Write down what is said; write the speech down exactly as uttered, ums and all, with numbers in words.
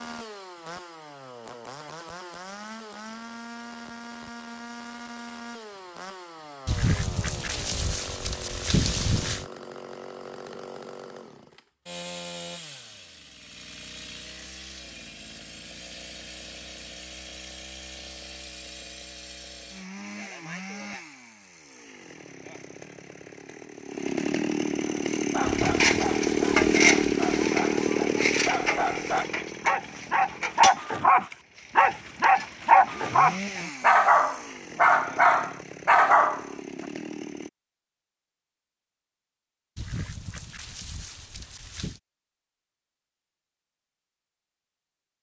(no speech)